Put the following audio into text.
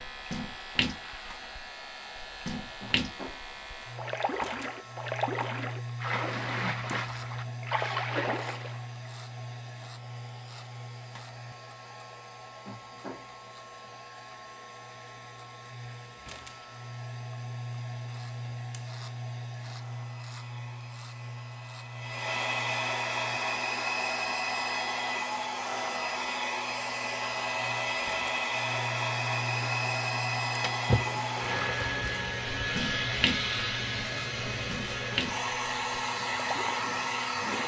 (no speech)